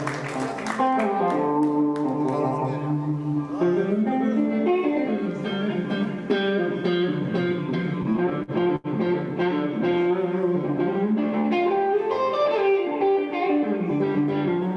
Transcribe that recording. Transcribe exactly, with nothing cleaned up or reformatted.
(no speech)